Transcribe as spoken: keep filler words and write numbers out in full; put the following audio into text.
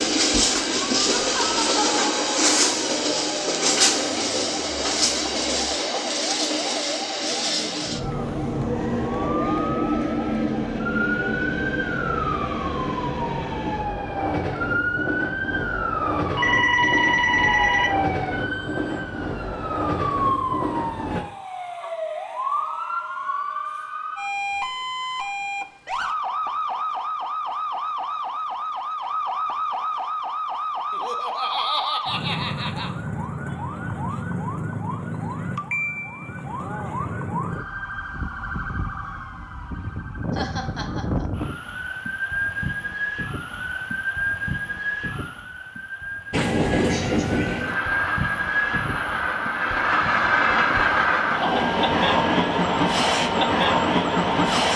(no speech)